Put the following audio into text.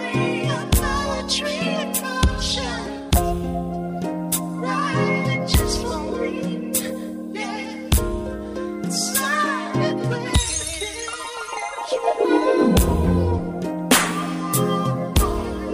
(no speech)